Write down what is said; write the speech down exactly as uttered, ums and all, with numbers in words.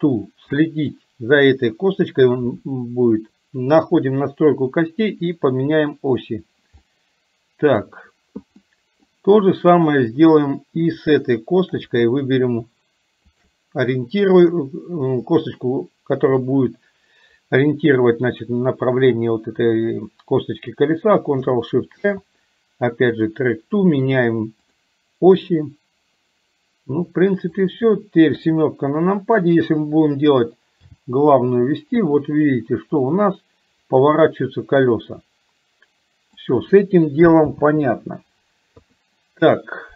ту следить за этой косточкой он будет. Находим настройку костей и поменяем оси. Так. То же самое сделаем и с этой косточкой. Выберем ориентирую косточку, которая будет ориентировать, значит, направление вот этой косточки колеса. контрол-шифт-Т. Опять же трек ту. Меняем оси. Ну, в принципе, все. Теперь семерка на нампаде. Если мы будем делать главную вести, вот видите, что у нас поворачиваются колеса. Все, с этим делом понятно. Так,